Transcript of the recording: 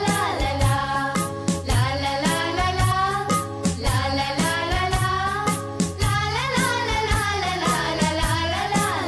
(no speech)